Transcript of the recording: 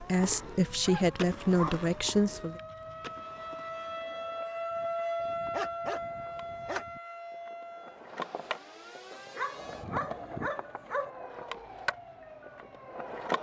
asked if she had left no directions for